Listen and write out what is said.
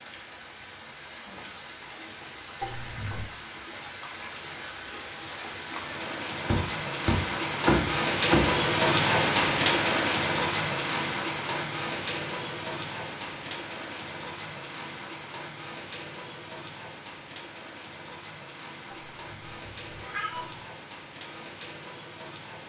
(no speech)